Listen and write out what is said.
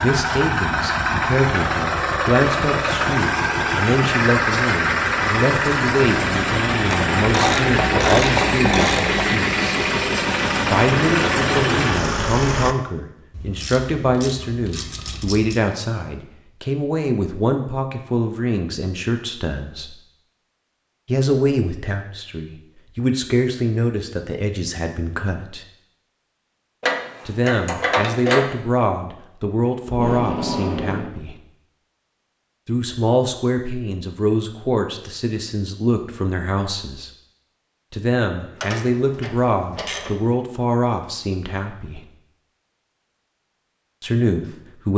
Miss Atkins prepared her to glance toward the street, and then she left the room, and left them to wait in the dining room in the most cynical, all-mysterious of peace. 5 minutes before midnight, Tommy Tonker, instructed by Mr. Newt, who waited outside, came away with 1 pocketful of rings and shirt studs. He has a way with tapestry. You would scarcely notice that the edges had been cut. To them, as they looked abroad, the world far off seemed happy. Through small square panes of rose quartz the citizens looked from their houses. To them, as they looked abroad, the world far off seemed happy. Sir Newt, who